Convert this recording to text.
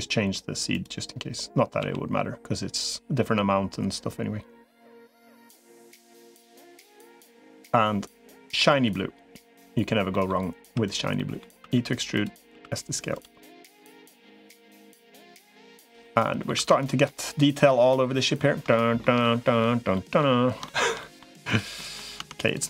change the seed just in case. Not that it would matter, because it's a different amount and stuff anyway. And shiny blue. You can never go wrong with shiny blue. E to extrude, S to scale. And we're starting to get detail all over the ship here. Dun, dun, dun, dun, dun. Okay, it's